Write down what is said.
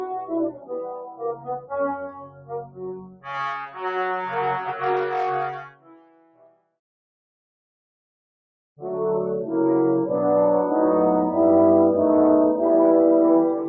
(no speech)